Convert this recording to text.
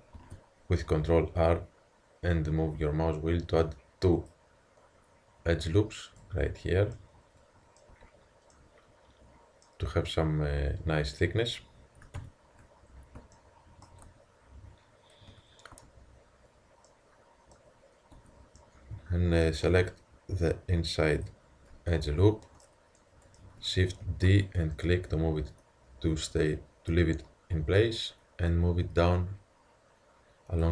with Ctrl R and move your mouse wheel to add 2 edge loops right here to have some nice thickness. And select the inside edge loop, Shift D and click to move it to leave it in place and move it down